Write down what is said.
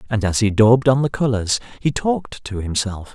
and as he daubed on the colours, he talked to himself.